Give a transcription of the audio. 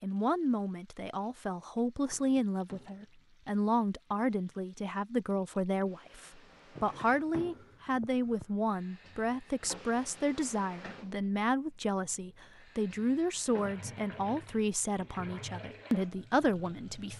In one moment they all fell hopelessly in love with her, and longed ardently to have the girl for their wife. But hardly had they with one breath expressed their desire than, mad with jealousy, they drew their swords and all three set upon each other, and the other woman to be